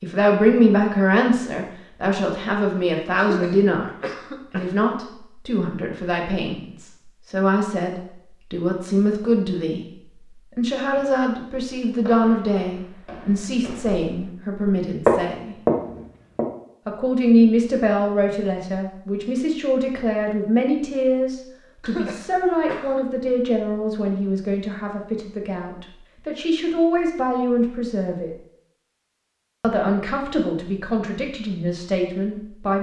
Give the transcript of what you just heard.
If thou bring me back her answer, thou shalt have of me 1,000 dinars, and if not, 200 for thy pains. So I said, Do what seemeth good to thee. And Shahrazad perceived the dawn of day, and ceased saying her permitted say. Accordingly, Mr. Bell wrote a letter, which Mrs. Shaw declared with many tears to be so like one of the dear generals when he was going to have a fit of the gout, that she should always value and preserve it. Rather uncomfortable to be contradicted in her statement by